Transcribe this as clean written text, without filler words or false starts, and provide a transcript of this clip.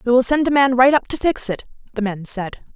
"We will send a man right up to fix it," the men said.